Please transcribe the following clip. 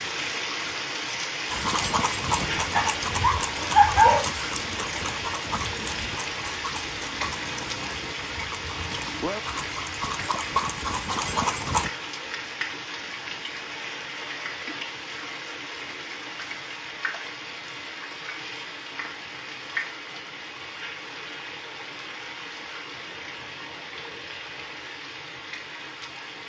Well,